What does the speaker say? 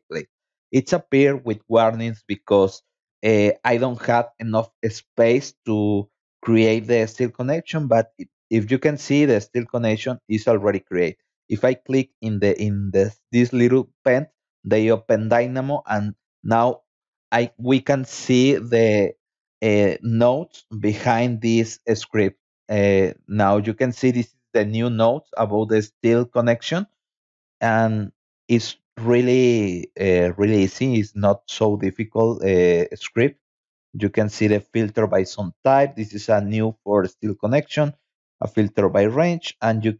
correctly. It's appeared with warnings because I don't have enough space to create the still connection, but if you can see, the still connection is already created. If I click in this little pen, they open Dynamo, and now we can see the notes behind this script. Now you can see this is the new notes about the still connection, and it's really really easy. It's not so difficult script. You can see the filter by some type. This is a new for still connection, a filter by range, and you